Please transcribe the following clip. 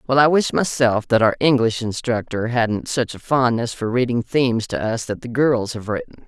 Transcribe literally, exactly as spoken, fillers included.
Well, I wish myself that our English instructor hadn't such a fondness for reading themes to us that the girls have written.